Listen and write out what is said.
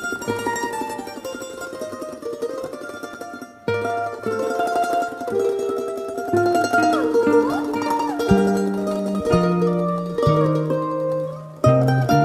(no speech)